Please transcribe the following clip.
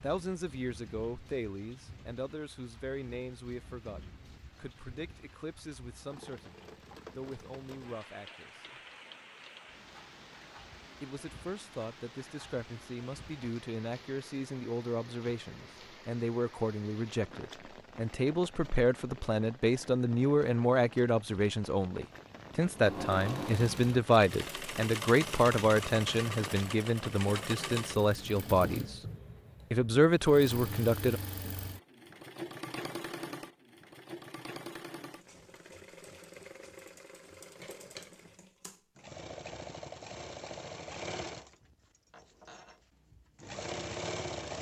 Thousands of years ago, Thales, and others whose very names we have forgotten, could predict eclipses with some certainty, though with only rough accuracy. It was at first thought that this discrepancy must be due to inaccuracies in the older observations, and they were accordingly rejected, and tables prepared for the planet based on the newer and more accurate observations only. Since that time, it has been divided, and a great part of our attention has been given to the more distant celestial bodies. If observatories were conducted